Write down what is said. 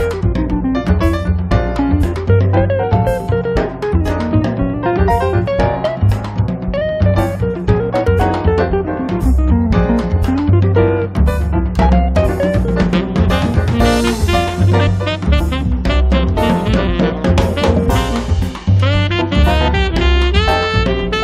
(no speech)